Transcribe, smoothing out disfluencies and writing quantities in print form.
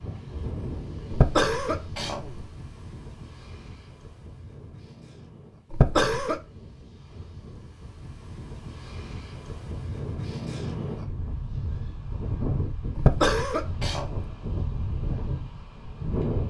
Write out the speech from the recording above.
(no speech)